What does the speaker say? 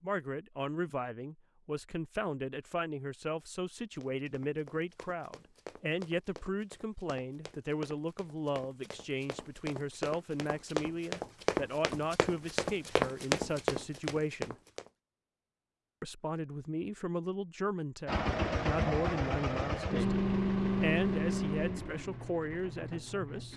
Margaret, on reviving, was confounded at finding herself so situated amid a great crowd, and yet the prudes complained that there was a look of love exchanged between herself and Maximilian that ought not to have escaped her in such a situation. Corresponded with me from a little German town, not more than 90 miles distant, and as he had special couriers at his service,